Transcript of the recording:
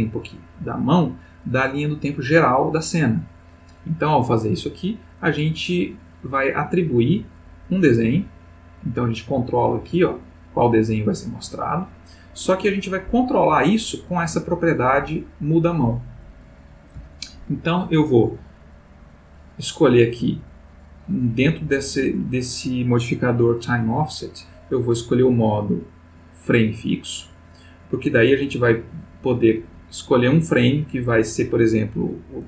tempo aqui da mão da linha do tempo geral da cena. Então, ao fazer isso aqui, a gente vai atribuir um desenho. Então, a gente controla aqui, ó, qual desenho vai ser mostrado. Só que a gente vai controlar isso com essa propriedade muda-mão. Então, eu vou escolher aqui, dentro desse modificador Time Offset, eu vou escolher o modo frame fixo, porque daí a gente vai poder escolher um frame que vai ser, por exemplo, o